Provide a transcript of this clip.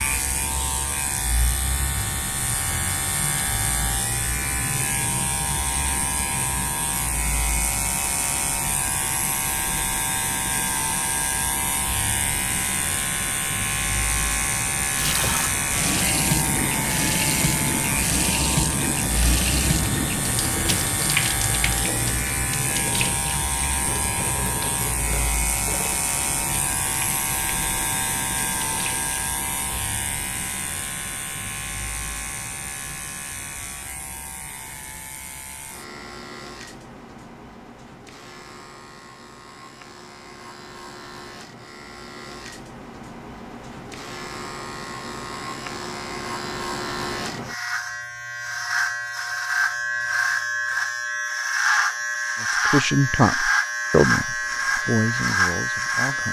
Christian Talk children, boys and girls of all kinds.